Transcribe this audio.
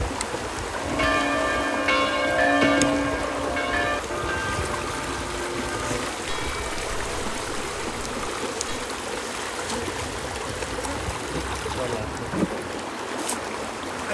(no speech)